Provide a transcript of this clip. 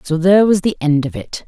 So there was the end of it.